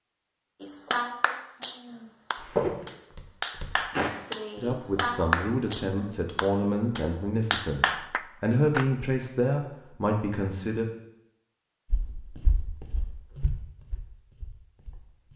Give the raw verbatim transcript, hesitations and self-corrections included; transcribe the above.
Duff with some rude attempts at ornament and magnificence, and her being placed there might be considered